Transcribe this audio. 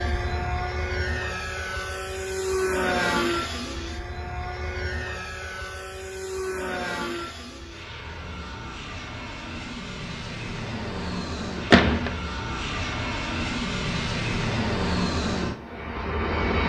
(no speech)